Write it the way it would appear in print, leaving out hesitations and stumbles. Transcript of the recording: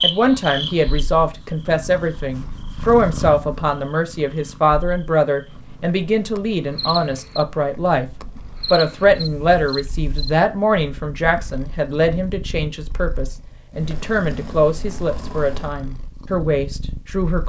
At one time he had resolved to confess everything, throw himself upon the mercy of his father and brother, and begin to lead an honest, upright life. But a threatening letter received that morning from Jackson had led him to change his purpose, and determine to close his lips for a time. Her waist drew her